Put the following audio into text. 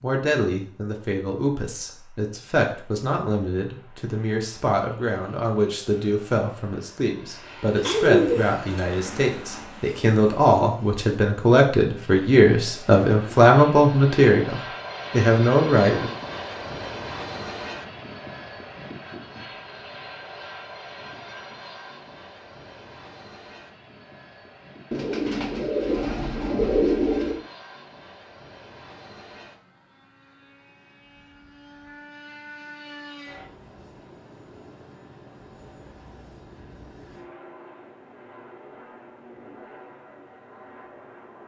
more deadly than the fatal upas. Its effect was not limited to the mere spot of ground on which the dew fell from its leaves, but it spread throughout the United States. It kindled all which had been collected for years of inflammable material. They have no right